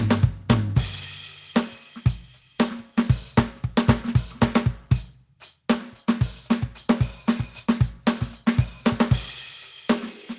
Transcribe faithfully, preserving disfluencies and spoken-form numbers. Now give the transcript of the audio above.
(no speech)